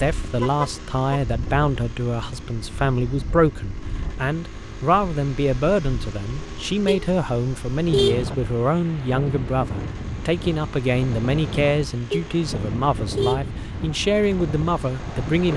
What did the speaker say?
death, the last tie that bound her to her husband's family was broken, and, rather than be a burden to them, she made her home for many years with her own younger brother, taking up again the many cares and duties of a mother's life in sharing with the mother the bringing